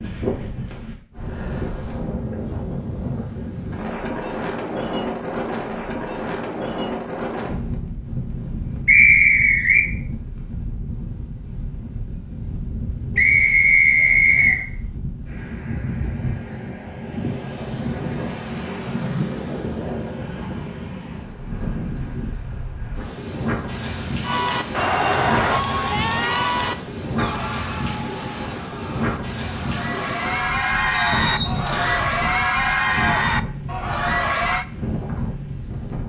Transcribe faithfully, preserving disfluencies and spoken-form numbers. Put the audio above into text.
(no speech)